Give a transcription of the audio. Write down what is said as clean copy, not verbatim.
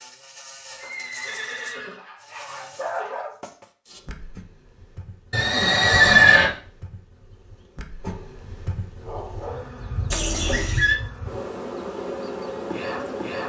(no speech)